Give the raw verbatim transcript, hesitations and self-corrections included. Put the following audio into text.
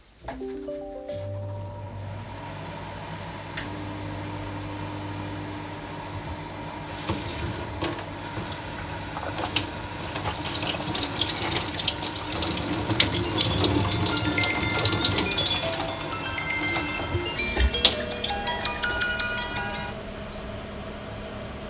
(no speech)